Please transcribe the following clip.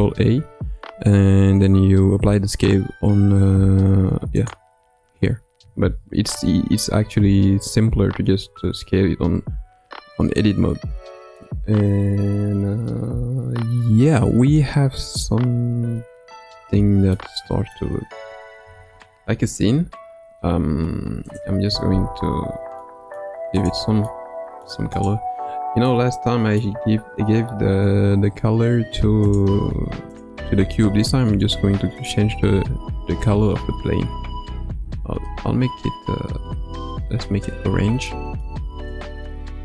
A, and then you apply the scale on yeah, here. But it's actually simpler to just scale it on edit mode. And yeah, we have something that starts to look like a scene. I'm just going to give it some color. You know, last time I gave the color to the cube. This time I'm just going to change the color of the plane. I'll make it let's make it orange.